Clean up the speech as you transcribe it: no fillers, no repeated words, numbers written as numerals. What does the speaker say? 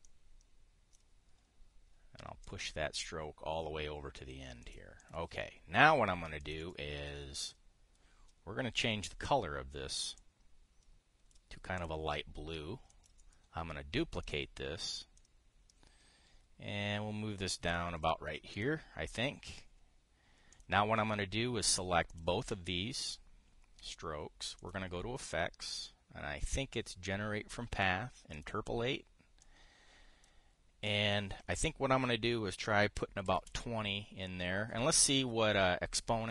And I'll push that stroke all the way over to the end here. Okay, now what I'm going to do is we're going to change the color of this to kind of a light blue. I'm going to duplicate this, and we'll move this down about right here, I think. Now what I'm going to do is select both of these strokes. We're going to go to Effects, and I think it's Generate from Path, Interpolate. And I think what I'm going to do is try putting about 20 in there, and let's see what exponent